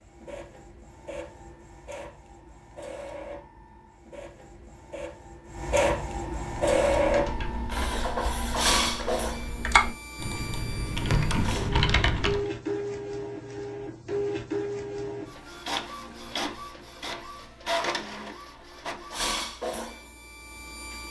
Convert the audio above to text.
(no speech)